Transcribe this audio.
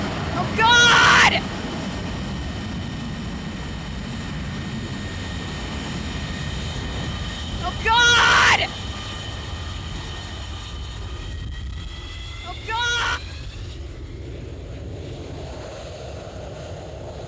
Oh, God! Oh, God! Oh, God!